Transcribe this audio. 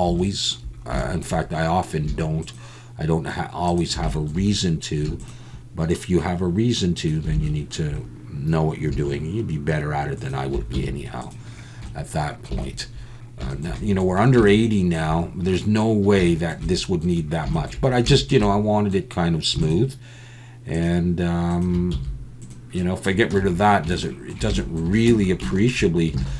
always. In fact, I often don't. I don't always have a reason to. But if you have a reason to, then you need to know what you're doing. You'd be better at it than I would be anyhow at that point. Now, you know, we're under 80 now. There's no way that this would need that much. But I just, you know, I wanted it kind of smooth. And, you know, if I get rid of that, it doesn't really appreciably